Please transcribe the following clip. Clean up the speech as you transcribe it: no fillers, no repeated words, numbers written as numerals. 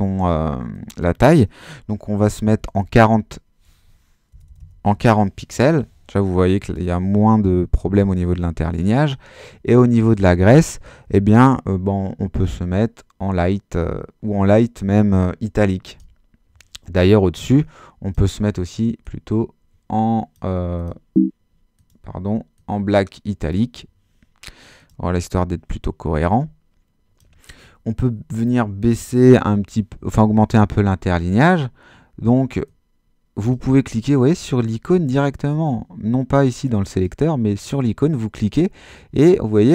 la taille. Donc on va se mettre en 40 pixels. Là, vous voyez qu'il y a moins de problèmes au niveau de l'interlignage. Et au niveau de la graisse, eh bien, on peut se mettre en light ou en light même italique. D'ailleurs, au-dessus, on peut se mettre aussi plutôt en black italique. Voilà, histoire d'être plutôt cohérent. On peut venir baisser un petit peu, enfin augmenter un peu l'interlignage. Donc, vous pouvez cliquer, vous voyez, sur l'icône directement. Non pas ici dans le sélecteur, mais sur l'icône, vous cliquez et vous voyez,